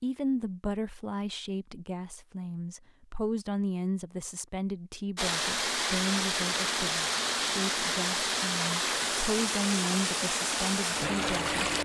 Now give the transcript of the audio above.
Even the butterfly-shaped gas flames posed on the ends of the suspended T-brackets burned with their active-shaped gas flames posed on the ends of the suspended T-brackets